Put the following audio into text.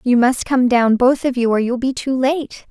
You must come down, both of you, or you'll be too late.